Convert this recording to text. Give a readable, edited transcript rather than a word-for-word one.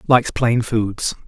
likes plain foods.